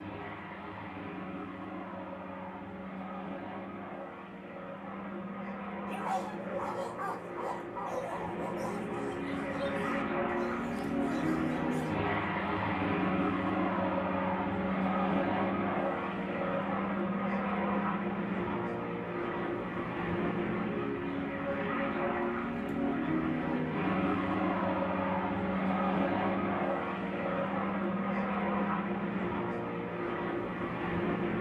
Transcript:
(no speech)